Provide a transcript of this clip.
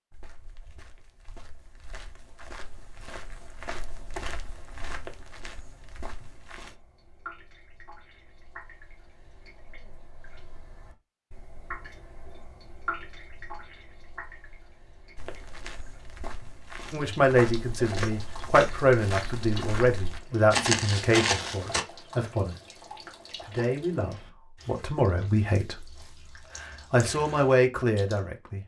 Which my lady considers me quite prone enough to do already, without seeking occasion for it, as follows. Today we love what tomorrow we hate. I saw my way clear directly.